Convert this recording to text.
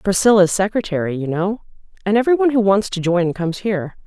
Priscilla's secretary, you know? And everyone who wants to join comes here.